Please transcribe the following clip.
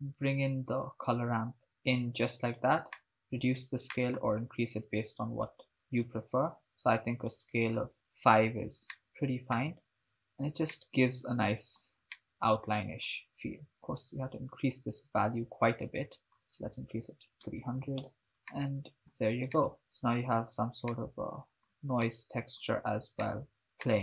bring in the color ramp in just like that, reduce the scale or increase it based on what you prefer. So I think a scale of 5 is pretty fine, and it just gives a nice outline-ish feel. Of course, we have to increase this value quite a bit, so let's increase it to 300, and there you go. So now you have some sort of a noise texture as well playing.